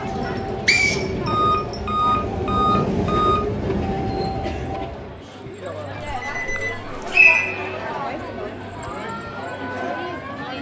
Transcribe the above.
(no speech)